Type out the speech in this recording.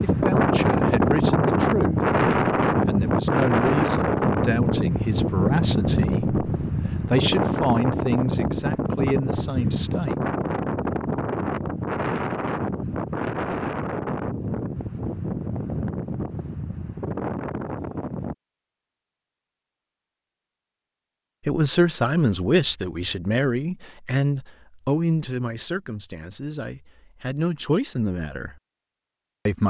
If Belcher had written the truth, and there was no reason for doubting his veracity, they should find things exactly in the same state. It was Sir Simon's wish that we should marry, and, owing to my circumstances, I had no choice in the matter.